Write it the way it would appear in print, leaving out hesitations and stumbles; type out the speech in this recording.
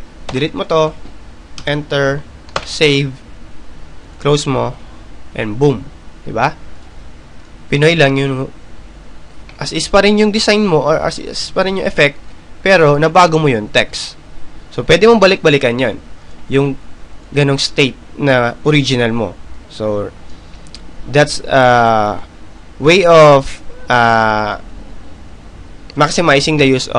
delete mo to, enter, save, close mo, and boom. Diba? Pinoy lang yun. As is pa rin yung design mo, or as is pa rin yung effect, pero nabago mo yun, text. So, pwede mong balik-balikan yan. Yung ganong state na original mo. So, that's a way of maximizing the use